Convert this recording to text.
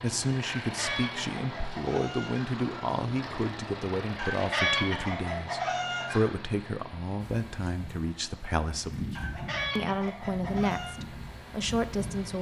As soon as she could speak, she implored the wind to do all he could to get the wedding put off for 2 or 3 days, for it would take her all that time to reach the palace of the king. Out on the point of the nest, a short distance away.